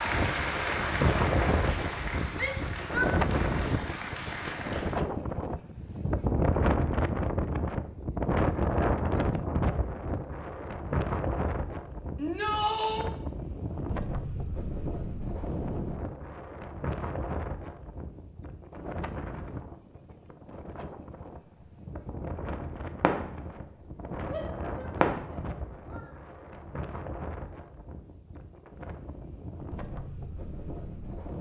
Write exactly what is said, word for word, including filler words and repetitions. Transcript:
(no speech)